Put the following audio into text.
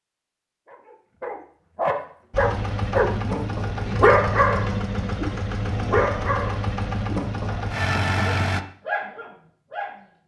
(no speech)